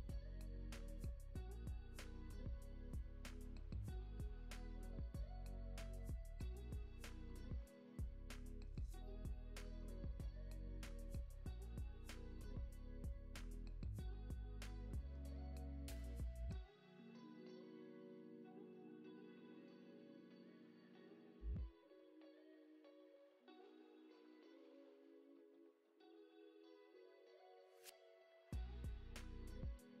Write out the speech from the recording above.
(no speech)